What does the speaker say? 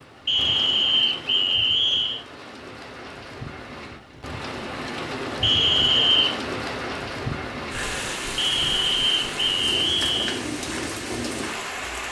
(no speech)